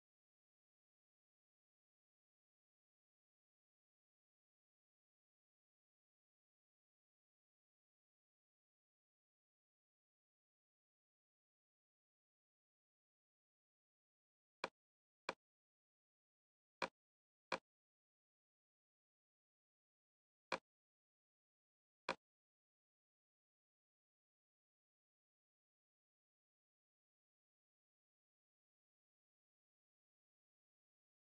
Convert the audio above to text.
(no speech)